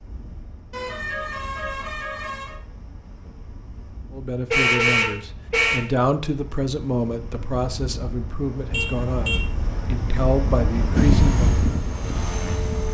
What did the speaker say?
Benefited members, and down to the present moment, the process of improvement has gone on, impelled by the increasing